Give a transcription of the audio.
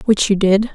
Which you did.